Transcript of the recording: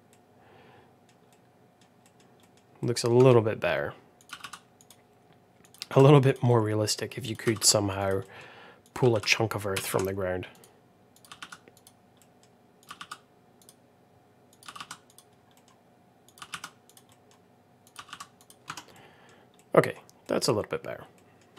Looks a little bit better. A little bit more realistic if you could somehow pull a chunk of earth from the ground. Okay, that's a little bit better.